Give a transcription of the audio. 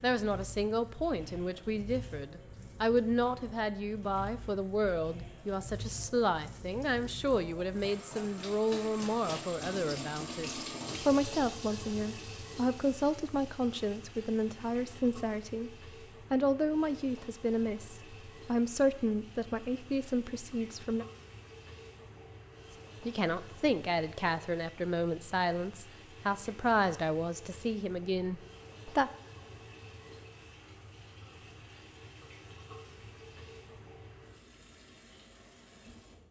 There was not a single point in which we differed. I would not have had you by for the world. You are such a sly thing, I am sure you would have made some droll remark or other about it. For myself, monseigneur, I have consulted my conscience with an entire sincerity, and although my youth has been amiss, I am certain that my atheism proceeds from no... You cannot think, added Catherine, after a moment's silence, how surprised I was to see him again. That